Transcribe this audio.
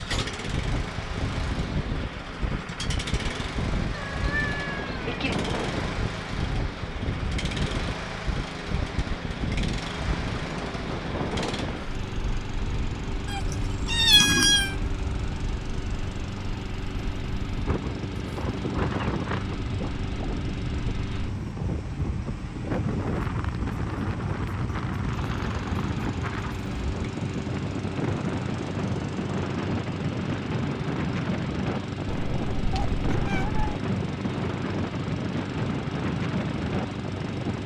(no speech)